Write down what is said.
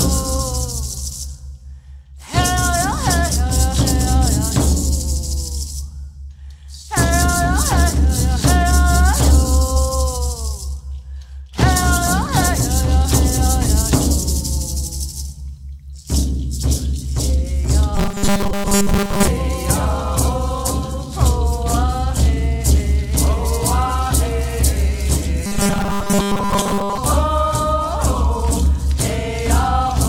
(no speech)